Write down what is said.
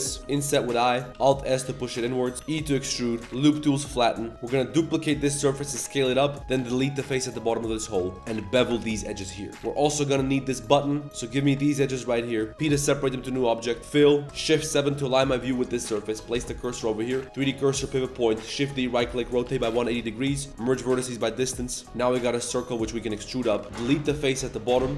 Inset with I, Alt S to push it inwards, E to extrude, loop tools flatten. We're gonna duplicate this surface and scale it up, then delete the face at the bottom of this hole and bevel these edges here. We're also gonna need this button, so give me these edges right here. P to separate them to new object, fill, Shift 7 to align my view with this surface, place the cursor over here, 3D cursor pivot point, Shift D, right click, rotate by 180 degrees, merge vertices by distance. Now we got a circle which we can extrude up, delete the face at the bottom,